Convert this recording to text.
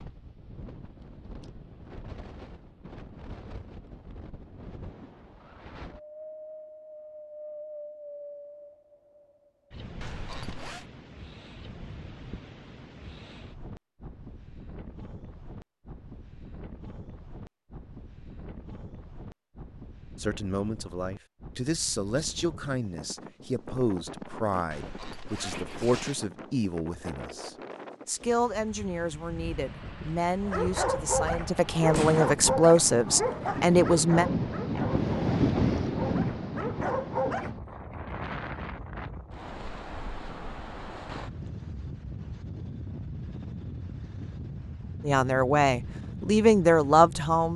Certain moments of life. To this celestial kindness he opposed pride, which is the fortress of evil within us. Skilled engineers were needed, men used to the scientific handling of explosives, and it was meant. On their way, leaving their loved home